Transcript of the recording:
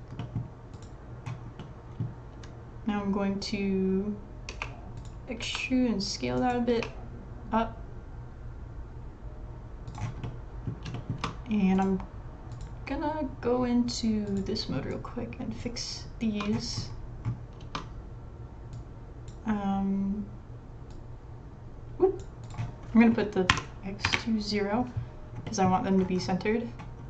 Now I'm going to extrude and scale that a bit up. And I'm gonna go into this mode real quick and fix these. I'm gonna put the X to 0 because I want them to be centered.